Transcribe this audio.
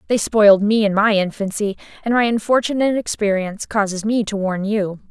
They spoiled me in my infancy, and my unfortunate experience causes me to warn you.